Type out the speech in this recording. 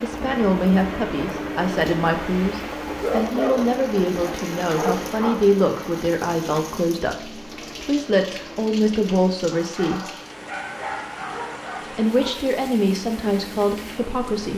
The spaniel may have puppies, I said in my cruise, and he will never be able to know how funny they look with their eyes all closed up. Please let old Mr. Bolsover see. And which their enemies sometimes called hypocrisy.